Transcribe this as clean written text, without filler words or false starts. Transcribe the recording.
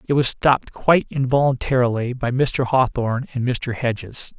It was stopped quite involuntarily by Mr. Hawthorne and Mr. Hedges.